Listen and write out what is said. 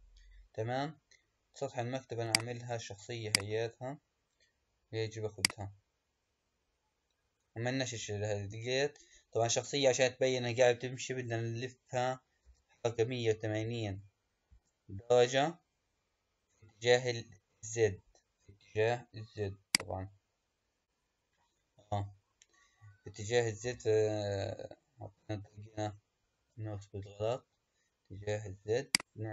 تمام. سطح المكتب أنا عاملها شخصية هياتها، يجي باخدها عملناش الشي دقيت. طبعا شخصية عشان تبين انها قاعدة تمشي بدنا نلفها حركة 180 درجة في اتجاه الزد، في اتجاه الزد طبعا في اتجاه الزد. حطينا نكتب غلط، اتجاه الزد.